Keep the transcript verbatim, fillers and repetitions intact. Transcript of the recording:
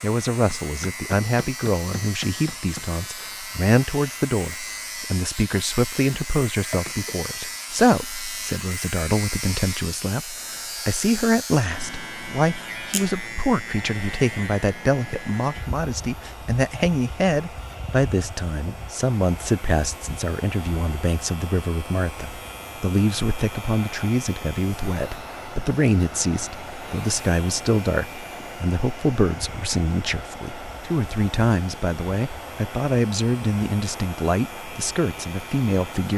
There was a rustle as if the unhappy girl on whom she heaped these taunts ran towards the door, and the speaker swiftly interposed herself before it. "So," said Rosa Dartle with a contemptuous laugh, "I see her at last. Why, he was a poor creature to be taken by that delicate mock modesty and that hanging head." By this time, some months had passed since our interview on the banks of the river with Martha. The leaves were thick upon the trees and heavy with wet, but the rain had ceased, though the sky was still dark, and the hopeful birds were singing cheerfully. Two or three times, by the way, I thought I observed in the indistinct light the skirts of a female figure